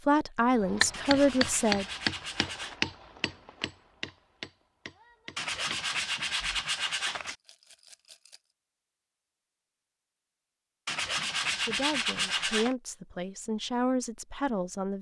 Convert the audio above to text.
flat islands covered with sedge. The dogwood preempts the place and showers its petals on the